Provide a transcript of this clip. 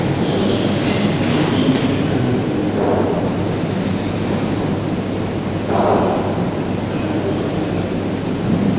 (no speech)